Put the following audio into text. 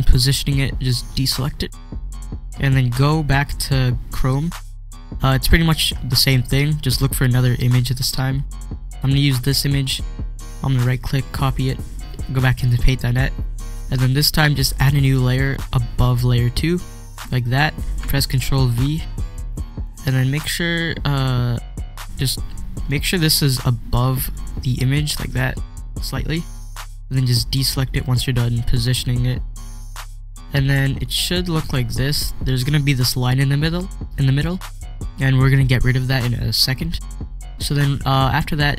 positioning it, just deselect it, and then go back to Chrome. It's pretty much the same thing, just look for another image at this time. I'm going to use this image. I'm going to right click, copy it, go back into paint.net, and then this time just add a new layer above layer 2, like that. Press Ctrl V, and then make sure this is above the image, like that, slightly, and then just deselect it once you're done positioning it. And then it should look like this. There's gonna be this line in the middle, and we're gonna get rid of that in a second. So then after that,